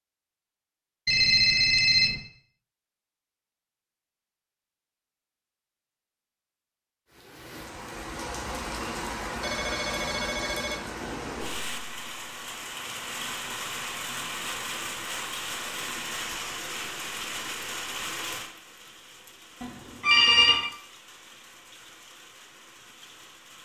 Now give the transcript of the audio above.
(no speech)